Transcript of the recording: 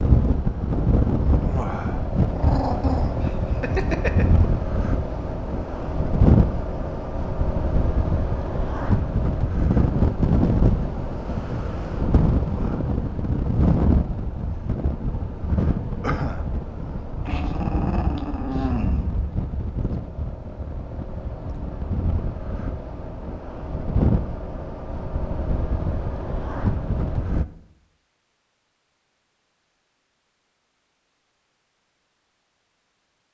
(no speech)